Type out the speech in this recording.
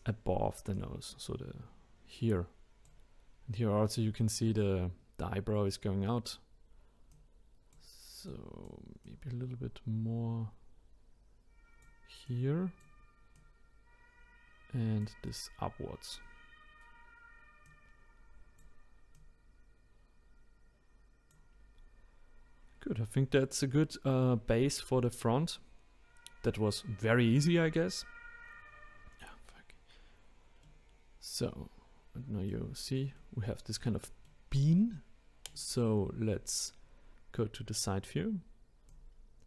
above the nose, so here. And here also you can see the eyebrow is going out. So maybe a little bit more here. And this upwards. Good, I think that's a good base for the front. That was very easy, I guess. Yeah, fuck. So, now you see we have this kind of bean. So let's go to the side view.